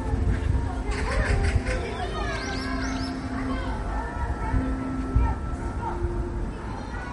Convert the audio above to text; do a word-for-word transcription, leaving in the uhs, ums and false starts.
(no speech)